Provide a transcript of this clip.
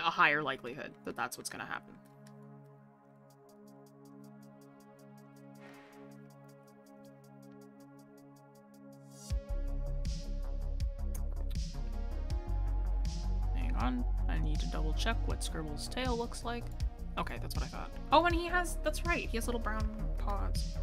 a higher likelihood that that's what's gonna happen. Hang on, I need to double check what Scribble's tail looks like. Okay, that's what I thought. Oh, and he has, that's right, he has little brown paws.